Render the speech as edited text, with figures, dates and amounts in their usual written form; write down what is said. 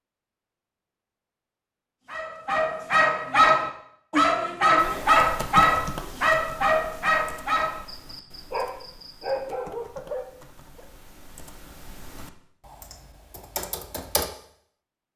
(no speech)